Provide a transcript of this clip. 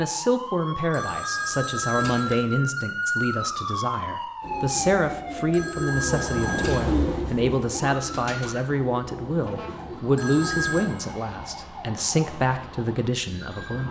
In a silkworm paradise, such as our mundane instincts lead us to desire, the seraph, freed from the necessity of toil, and able to satisfy his every want at will, would lose his wings at last, and sink back to the condition of a worm.